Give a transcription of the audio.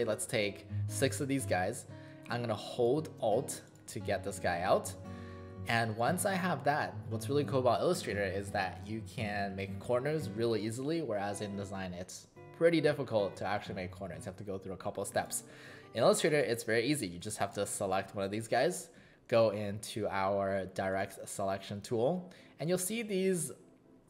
Let's take 6 of these guys. I'm gonna hold Alt to get this guy out. And once I have that, what's really cool about Illustrator is that you can make corners really easily, whereas in InDesign, it's pretty difficult to actually make corners. You have to go through a couple of steps. In Illustrator, it's very easy. You just have to select one of these guys, go into our direct selection tool, and you'll see these